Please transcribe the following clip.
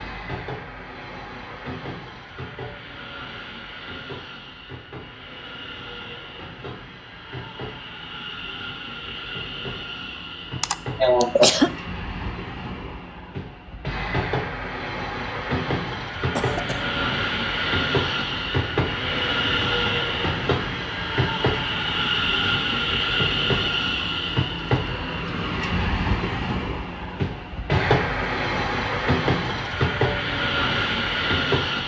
Yang ngontrak.